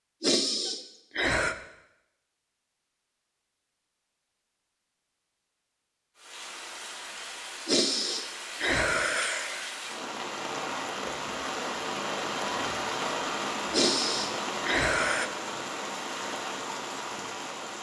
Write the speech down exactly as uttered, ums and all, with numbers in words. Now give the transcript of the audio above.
(no speech)